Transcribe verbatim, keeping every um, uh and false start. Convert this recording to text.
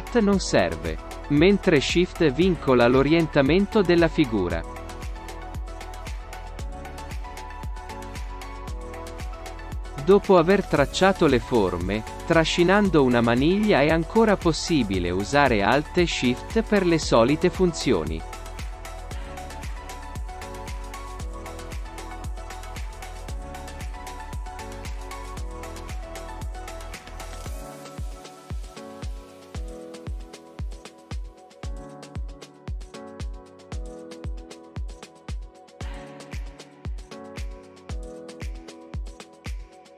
Alt non serve, mentre Shift vincola l'orientamento della figura. Dopo aver tracciato le forme, trascinando una maniglia è ancora possibile usare Alt e Shift per le solite funzioni.